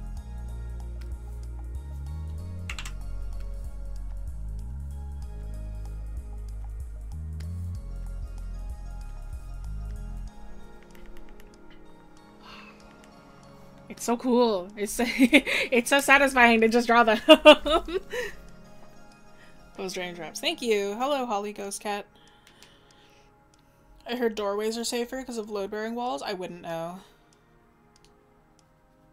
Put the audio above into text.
It's so cool. It's it's so satisfying to just draw them. Those drain traps. Thank you. Hello, Holly Ghost Cat. I heard doorways are safer because of load-bearing walls. I wouldn't know.